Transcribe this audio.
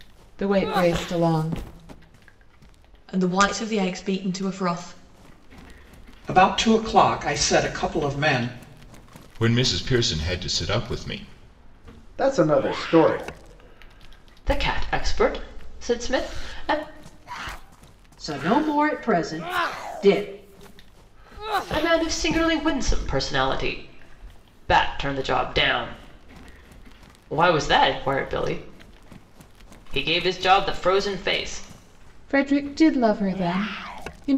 The weight raced along, and the whites of the eggs beaten to a froth. About 2 o'clock I set a couple of men. When Mrs. Pearson had to sit up with me. That's another story. The cat expert, said Smith. So no more at present. Dib. A man of singularly winsome personality. Bat turned the job down. Why was that? Inquired Billy. He gave his job the frozen face. Frederick did love her then.